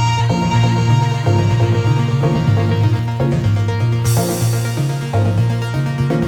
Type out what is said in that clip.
(no speech)